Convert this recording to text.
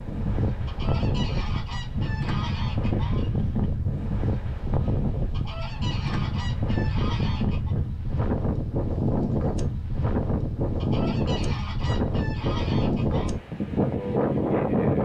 (no speech)